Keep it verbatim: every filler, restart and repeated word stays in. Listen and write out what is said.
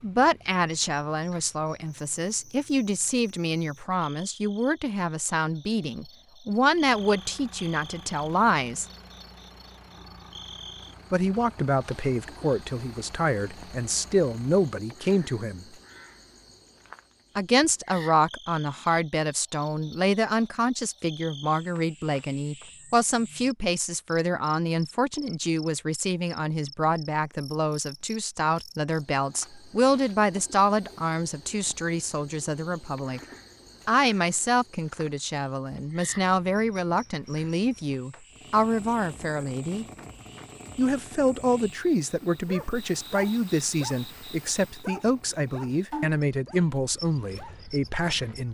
But, added Chauvelin with slow emphasis, if you deceived me in your promise, you were to have a sound beating, one that would teach you not to tell lies. But he walked about the paved court till he was tired, and still nobody came to him. Against a rock on the hard bed of stone lay the unconscious figure of Marguerite Blakeney, while some few paces further on the unfortunate Jew was receiving on his broad back the blows of two stout leather belts, wielded by the stolid arms of two sturdy soldiers of the Republic. I myself, concluded Chauvelin, must now very reluctantly leave you. Au revoir, fair lady. You have felled all the trees that were to be purchased by you this season, except the oaks, I believe. Animated impulse only, a passion in